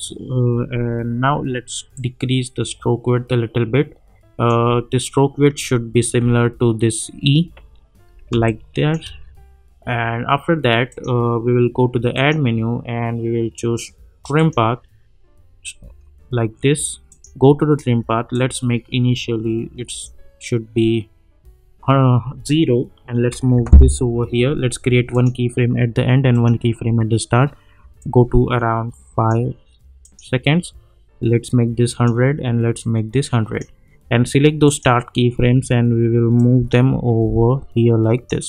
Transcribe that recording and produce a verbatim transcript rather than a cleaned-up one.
So uh, now let's decrease the stroke width a little bit. Uh, the stroke width should be similar to this E, like that. And after that uh, we will go to the add menu and we will choose trim path, like this. Go to the trim path. Let's make initially it should be uh, zero, and let's move this over here. Let's create one keyframe at the end and one keyframe at the start. Go to around five seconds. Let's make this one hundred and let's make this one hundred, and select those start keyframes and we will move them over here like this.